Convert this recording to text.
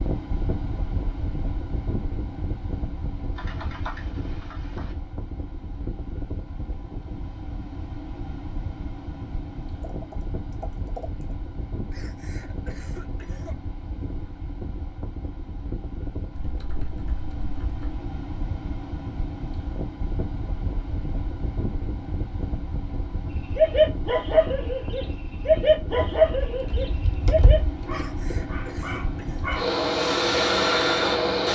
(no speech)